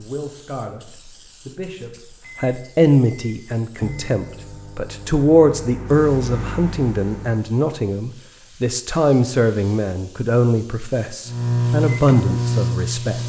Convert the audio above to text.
Will Scarlett, the bishop, had enmity and contempt, but towards the Earls of Huntingdon and Nottingham, this time-serving man could only profess an abundance of respect.